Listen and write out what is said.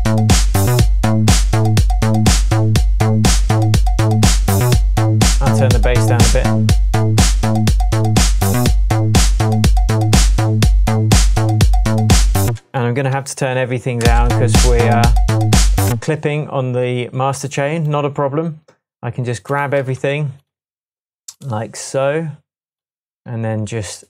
I'll turn the bass down a bit. And I'm going to have to turn everything down because we are clipping on the master chain. Not a problem. I can just grab everything like so and then just